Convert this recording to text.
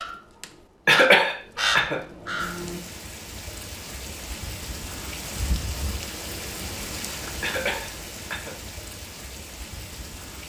(no speech)